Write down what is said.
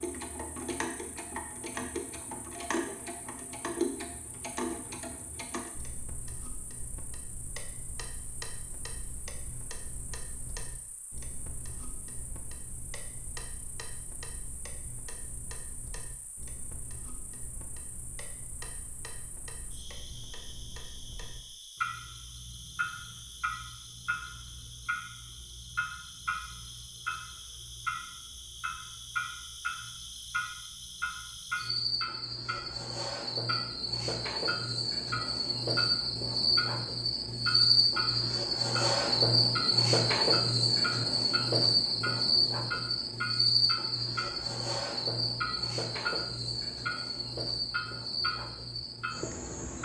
(no speech)